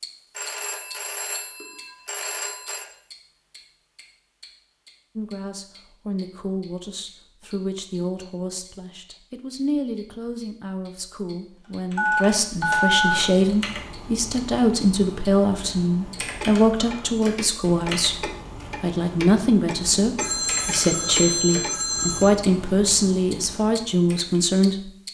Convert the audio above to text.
In grass or in the cool waters through which the old horse splashed. It was nearly the closing hour of school when, dressed and freshly shaven, he stepped out into the pale afternoon and walked up toward the schoolhouse. "I'd like nothing better, sir," he said cheerfully and quite impersonally as far as June was concerned.